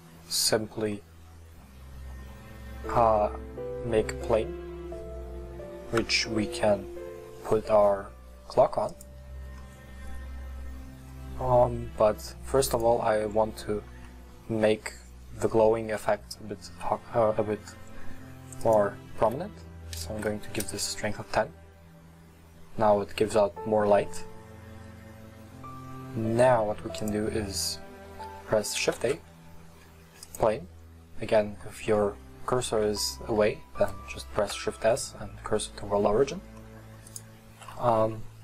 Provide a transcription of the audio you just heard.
simply make a plane which we can put our clock on. But first of all, I want to make the glowing effect a bit more prominent. So I'm going to give this a strength of 10. Now it gives out more light. Now what we can do is press Shift A, plane. Again, if your cursor is away, then just press Shift S and cursor to world origin.